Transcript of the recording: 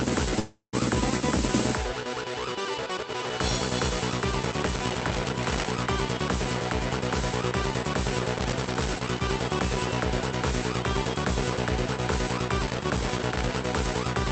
(no speech)